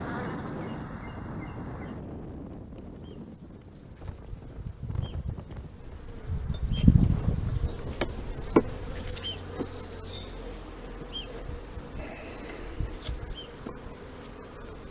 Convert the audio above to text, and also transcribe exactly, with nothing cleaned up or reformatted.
(no speech)